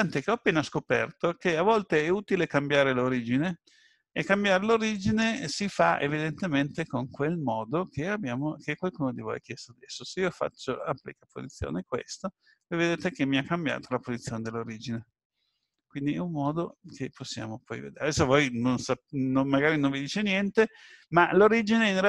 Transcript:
che ho appena scoperto che a volte è utile cambiare l'origine, e cambiare l'origine si fa evidentemente con quel modo che qualcuno di voi ha chiesto adesso. Se io faccio applica posizione questo, vedete che mi ha cambiato la posizione dell'origine. Quindi è un modo che possiamo poi vedere. Adesso voi magari non vi dice niente, ma l'origine in realtà